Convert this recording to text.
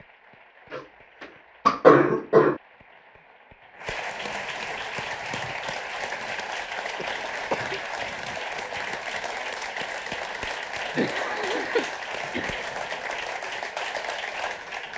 (no speech)